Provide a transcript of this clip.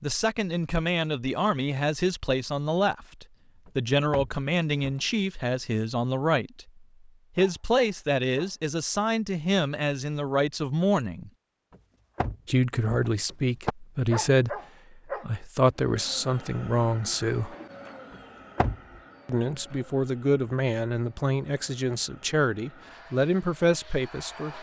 The second in command of the army has his place on the left. The general commanding in chief has his on the right. His place, that is assigned to him as in the rites of mourning. Jude could hardly speak, but he said, "I thought there was something wrong, Sue." Before the good of man and the plain exigence of charity, let him profess papist or